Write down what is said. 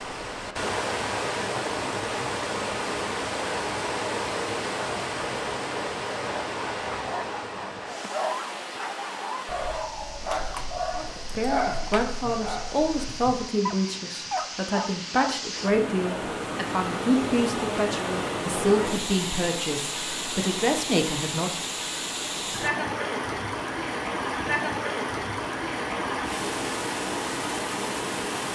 A pair of grandfather's oldest velveteen breeches that had been patched a great deal and found a good piece to patch with. The silk had been purchased, but the dressmaker had not.